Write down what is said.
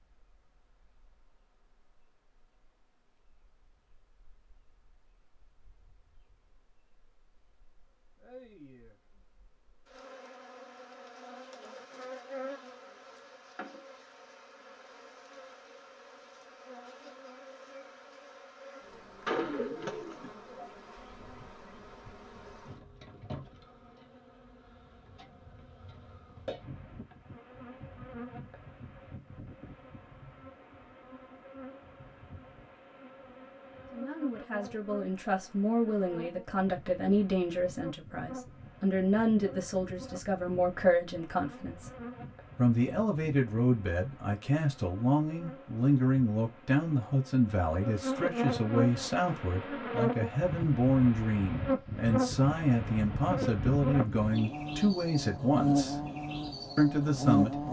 Hey! None would Hasdrubal entrust more willingly the conduct of any dangerous enterprise. Under none did the soldiers discover more courage and confidence. From the elevated roadbed, I cast a longing, lingering look down the Hudson Valley that stretches away southward like a heaven-born dream, and sigh at the impossibility of going 2 ways at once. Turn to the summit